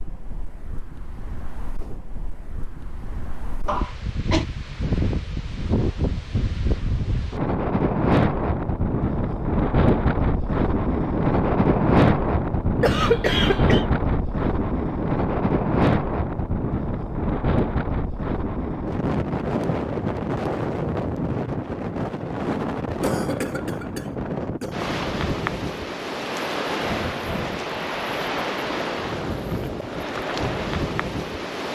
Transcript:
(no speech)